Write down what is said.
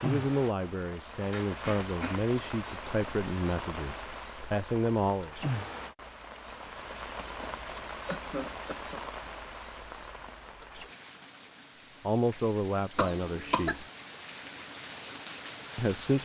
He was in the library, standing in front of those many sheets of typewritten messages, passing them all over. Almost overlapped by another sheet. Has since